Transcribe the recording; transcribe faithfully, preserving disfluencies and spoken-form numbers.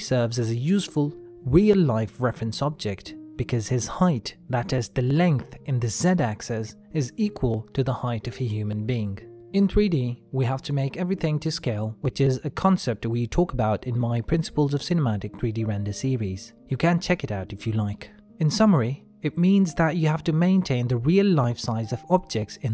serves as a useful real-life reference object because his height, that is the length in the z-axis, is equal to the height of a human being. In three D, we have to make everything to scale, which is a concept we talk about in my Principles of Cinematic three D Render series. You can check it out if you like. In summary, it means that you have to maintain the real life size of objects in